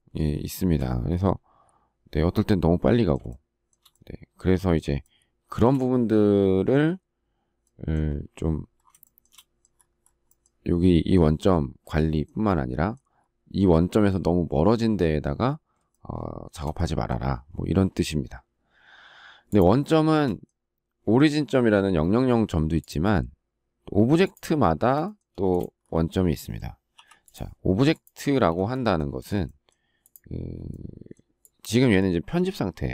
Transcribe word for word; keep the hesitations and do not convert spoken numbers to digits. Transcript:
예, 있습니다. 그래서 네, 어떨 땐 너무 빨리 가고, 네, 그래서 이제 그런 부분들을 좀 여기 이 원점 관리뿐만 아니라 이 원점에서 너무 멀어진 데에다가 어, 작업하지 말아라, 뭐 이런 뜻입니다. 근데 원점은 오리진점이라는 영영영 점도 있지만 오브젝트마다 또 원점이 있습니다. 자, 오브젝트라고 한다는 것은 그 지금 얘는 이제 편집 상태예요.